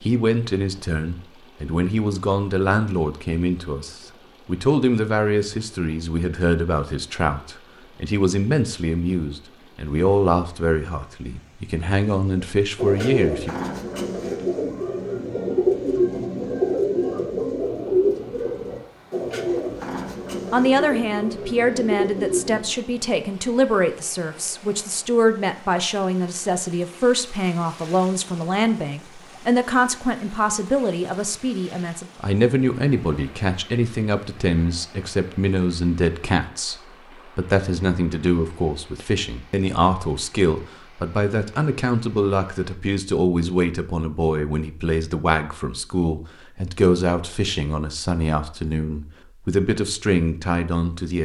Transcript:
He went in his turn, and when he was gone, the landlord came in to us. We told him the various histories we had heard about his trout, and he was immensely amused, and we all laughed very heartily. You can hang on and fish for a year if you... On the other hand, Pierre demanded that steps should be taken to liberate the serfs, which the steward met by showing the necessity of first paying off the loans from the land bank, and the consequent impossibility of a speedy emancipation. I never knew anybody catch anything up the Thames except minnows and dead cats. But that has nothing to do, of course, with fishing, any art or skill, but by that unaccountable luck that appears to always wait upon a boy when he plays the wag from school and goes out fishing on a sunny afternoon, with a bit of string tied on to the